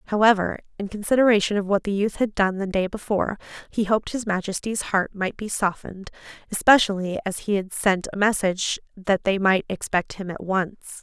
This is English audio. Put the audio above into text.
However, in consideration of what the youth had done the day before, he hoped His Majesty's heart might be softened, especially as he had sent a message that they might expect him at once.